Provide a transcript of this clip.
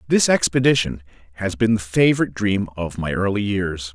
This expedition has been the favorite dream of my early years.